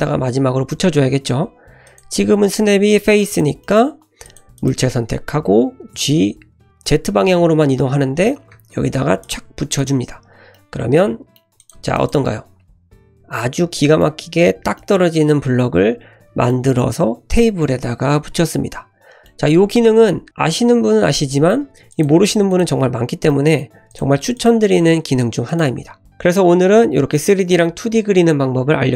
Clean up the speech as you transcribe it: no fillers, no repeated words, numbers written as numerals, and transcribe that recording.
갖다가 마지막으로 붙여줘야겠죠. 지금은 스냅이 페이스니까 물체 선택하고 G, Z 방향으로만 이동하는데 여기다가 착 붙여줍니다. 그러면 자, 어떤가요? 아주 기가 막히게 딱 떨어지는 블럭을 만들어서 테이블에다가 붙였습니다. 자, 이 기능은 아시는 분은 아시지만 모르시는 분은 정말 많기 때문에 정말 추천드리는 기능 중 하나입니다. 그래서 오늘은 이렇게 3D랑 2D 그리는 방법을